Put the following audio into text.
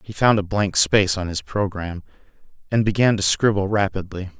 He found a blank space on his program and began to scribble rapidly.